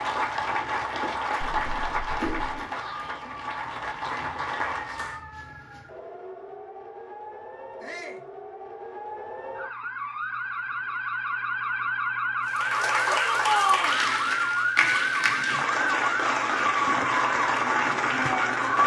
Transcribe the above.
(no speech)